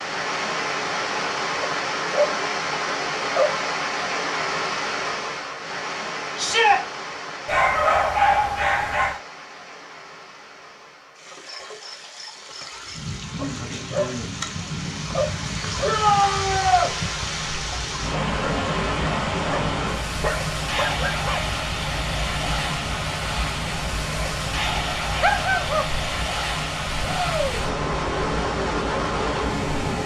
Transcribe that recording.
(no speech)